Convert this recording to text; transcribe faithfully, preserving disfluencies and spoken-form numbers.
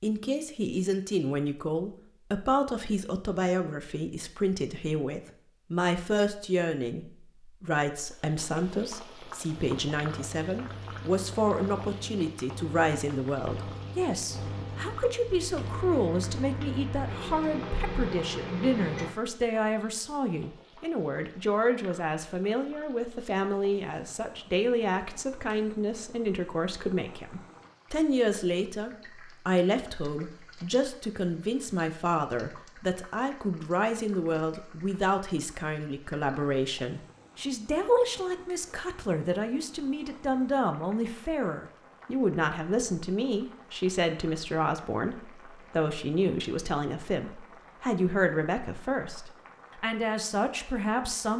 In case he isn't in when you call, a part of his autobiography is printed herewith. My first yearning, writes M. Santos, see page ninety-seven, was for an opportunity to rise in the world. Yes. How could you be so cruel as to make me eat that horrid pepper dish at dinner the first day I ever saw you? In a word, George was as familiar with the family as such daily acts of kindness and intercourse could make him. Ten years later, I left home just to convince my father that I could rise in the world without his kindly collaboration. She's devilish like Miss Cutler that I used to meet at Dum-Dum, only fairer. You would not have listened to me, she said to Mister Osborne, though she knew she was telling a fib, had you heard Rebecca first. And as such, perhaps some